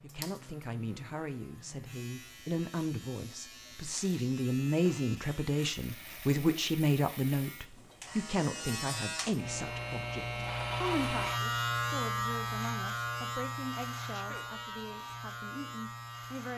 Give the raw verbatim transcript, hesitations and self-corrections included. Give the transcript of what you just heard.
"You cannot think I mean to hurry you," said he, in an under voice, perceiving the amazing trepidation with which she made up the note. "You cannot think I have any such object." Common practice, still observed among us, of breaking eggshells after the eggs have been eaten, may very